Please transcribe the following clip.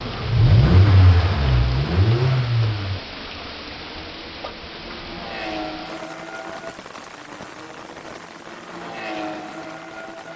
(no speech)